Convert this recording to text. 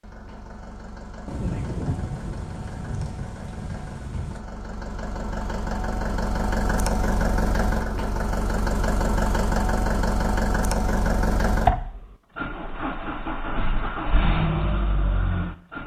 (no speech)